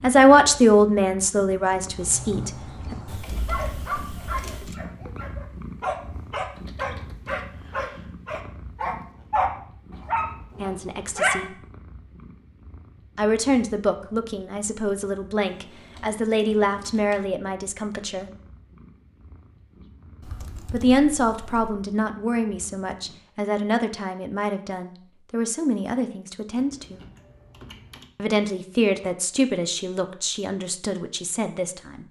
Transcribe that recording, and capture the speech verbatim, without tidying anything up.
As I watched the old man slowly rise to his feet, hands in ecstasy, I returned to the book, looking, I suppose, a little blank, as the lady laughed merrily at my discomfiture. But the unsolved problem did not worry me so much as at another time it might have done. There were so many other things to attend to. Evidently feared that, stupid as she looked, she understood what she said this time.